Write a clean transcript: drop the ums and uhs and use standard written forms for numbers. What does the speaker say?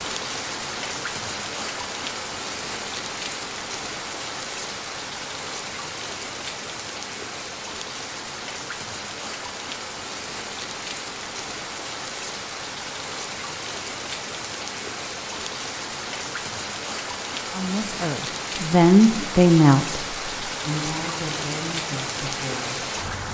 On this earth, then they melt.